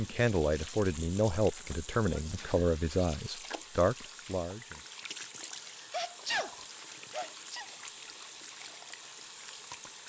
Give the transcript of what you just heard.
Candlelight afforded me no help in determining the color of his eyes. Dark, large, and...